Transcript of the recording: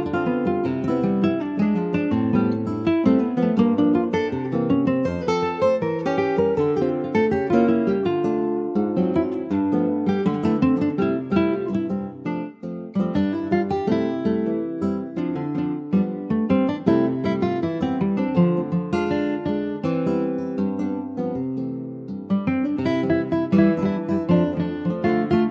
(no speech)